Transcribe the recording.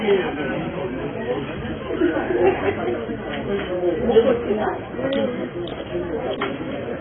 (no speech)